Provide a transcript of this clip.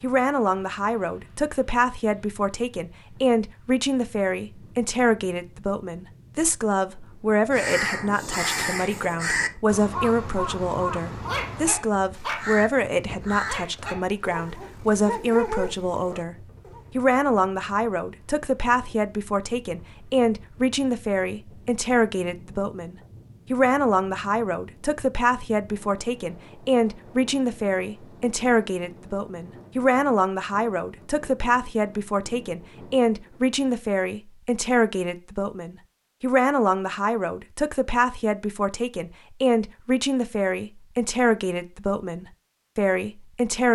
He ran along the high road, took the path he had before taken, and, reaching the ferry, interrogated the boatman. This glove, wherever it had not touched the muddy ground, was of irreproachable odor. This glove, wherever it had not touched the muddy ground, was of irreproachable odor. He ran along the high road, took the path he had before taken, and, reaching the ferry, interrogated the boatman. He ran along the high road, took the path he had before taken, and, reaching the ferry, interrogated the boatman. He ran along the high road, took the path he had before taken, and, reaching the ferry, interrogated the boatman. He ran along the high road, took the path he had before taken, and, reaching the ferry, interrogated the boatman. Ferry, interrogated